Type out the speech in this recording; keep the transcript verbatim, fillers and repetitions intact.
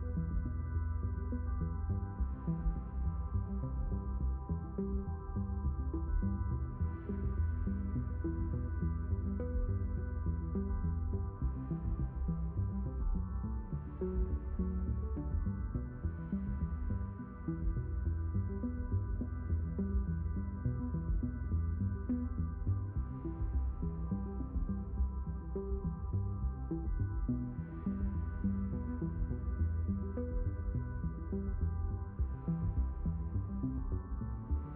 (no speech)